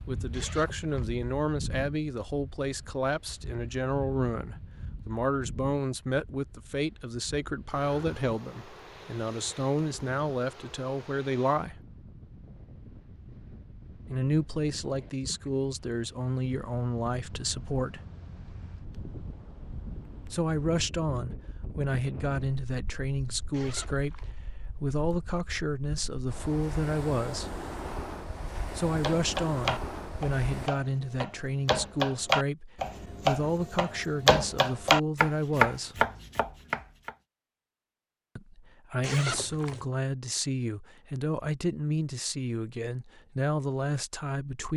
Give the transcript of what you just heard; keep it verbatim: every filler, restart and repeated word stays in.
With the destruction of the enormous abbey, the whole place collapsed in a general ruin. The martyrs' bones met with the fate of the sacred pile that held them, and not a stone is now left to tell where they lie. In a new place like these schools, there's only your own life to support. So I rushed on when I had got into that training school scrape with all the cocksureness of the fool that I was. So I rushed on when I had got into that training school scrape with all the cocksureness of the fool that I was. I am so glad to see you, and though I didn't mean to see you again, now the last tie between